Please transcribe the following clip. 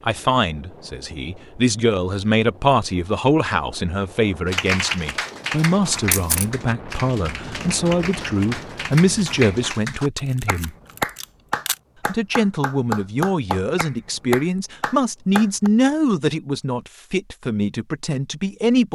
"I find," says he, "this girl has made a party of the whole house in her favour against me." My master rang in the back parlour, and so I withdrew, and Mrs. Jervis went to attend him. "And a gentlewoman of your years and experience must needs know that it was not fit for me to pretend to be anybody